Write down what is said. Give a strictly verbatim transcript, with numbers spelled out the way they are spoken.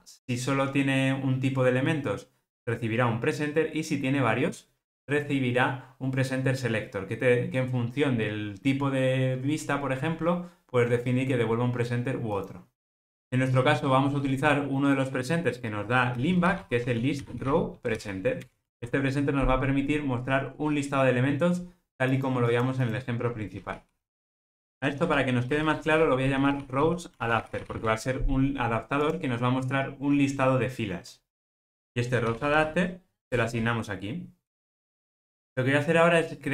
Si solo tiene un tipo de elementos, recibirá un presenter, y si tiene varios, recibirá un presenter selector, que, te, que en función del tipo de vista, por ejemplo, puedes definir que devuelva un presenter u otro. En nuestro caso vamos a utilizar uno de los presenters que nos da Limback, que es el ListRowPresenter. Este presenter nos va a permitir mostrar un listado de elementos tal y como lo veíamos en el ejemplo principal. A esto, para que nos quede más claro, lo voy a llamar RowsAdapter, porque va a ser un adaptador que nos va a mostrar un listado de filas. Y este RowsAdapter se lo asignamos aquí. Lo que voy a hacer ahora es crear